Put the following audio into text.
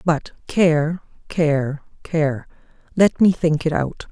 But care. Let me think it out.